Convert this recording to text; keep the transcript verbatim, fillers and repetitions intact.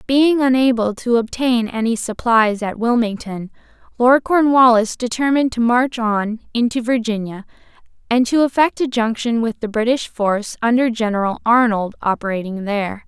Being unable to obtain any supplies at Wilmington, Lord Cornwallis determined to march on into Virginia and to effect a junction with the British force under General Arnold operating there.